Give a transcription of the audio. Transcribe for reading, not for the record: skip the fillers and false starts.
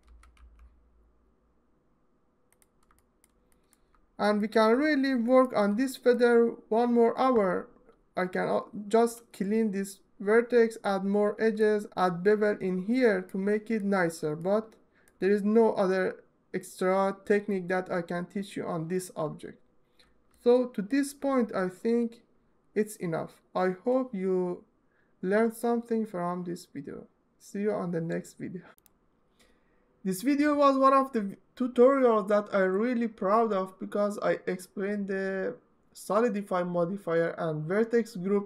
And we can really work on this feather 1 more hour. I can just clean this vertex, add more edges, add bevel in here to make it nicer, but there is no other extra technique that I can teach you on this object. So to this point, I think it's enough. I hope you learned something from this video. See you on the next video. This video was one of the tutorials that I'm really proud of because I explained the Solidify modifier and vertex group